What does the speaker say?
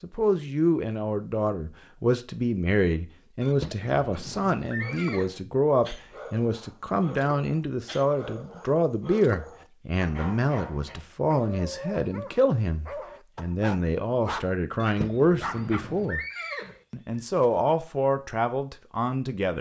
Suppose you and our daughter was to be married and was to have a son, and he was to grow up and was to come down into the cellar to draw the beer, and the mallet was to fall on his head and kill him, and then they all started crying worse than before, and so all four travelled on together.